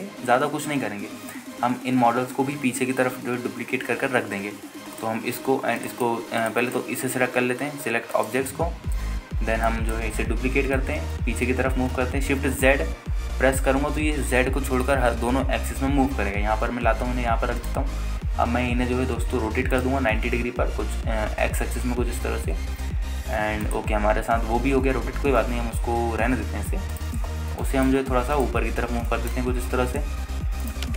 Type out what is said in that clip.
ज़्यादा कुछ नहीं करेंगे, हम इन मॉडल्स को भी पीछे की तरफ जो डुप्लीकेट कर रख देंगे। तो हम इसको पहले तो इसे सिलेक्ट कर लेते हैं, सिलेक्ट ऑब्जेक्ट्स को, देन हम जो है इसे डुप्लीकेट करते हैं, पीछे की तरफ मूव करते हैं, शिफ्ट Z प्रेस करूँगा तो ये Z को छोड़कर हर दोनों एक्सिस में मूव करेगा। यहाँ पर मैं लाता हूँ, इन्हें यहाँ पर रख देता हूँ। अब मैं इन्हें जो है दोस्तों रोटेट कर दूँगा 90 डिग्री पर, कुछ एक्स एक्सिस में कुछ इस तरह से। एंड ओके, हमारे साथ वो भी हो गया रोटेट, कोई बात नहीं, हम उसको रहने देते हैं। उसे हम जो है थोड़ा सा ऊपर की तरफ मूव कर देते हैं कुछ इस तरह से।